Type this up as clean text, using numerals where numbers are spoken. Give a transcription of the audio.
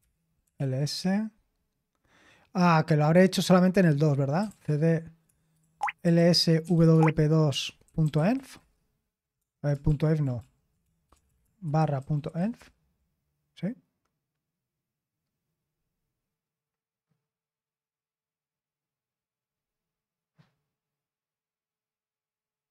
ls. Ah, que lo habré hecho solamente en el 2, ¿verdad? cd lswp2.env. .env no. /.env. ¿Sí?